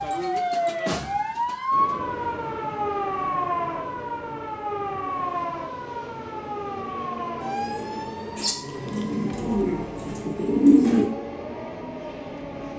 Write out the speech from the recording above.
(no speech)